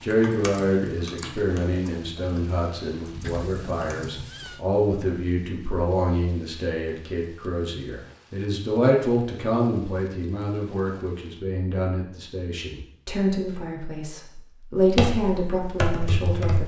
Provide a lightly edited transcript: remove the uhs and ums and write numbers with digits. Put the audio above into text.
Jerry Berard is experimenting in stone huts and blubber fires, all with a view to prolonging the stay at Cape Crozier. It is delightful to contemplate the amount of work which is being done at the station. Turned to the fireplace, laid his hand abruptly on the shoulder of the